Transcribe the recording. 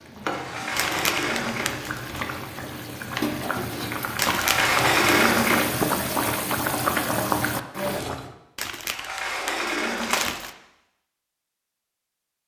(no speech)